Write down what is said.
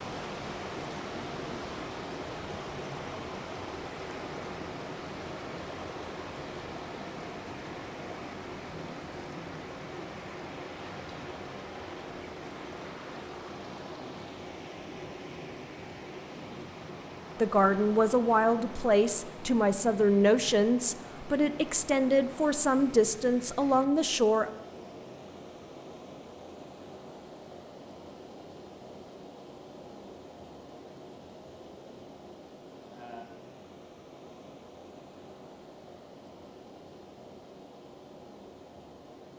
The garden was a wild place to my southern notions, but it extended for some distance along the shore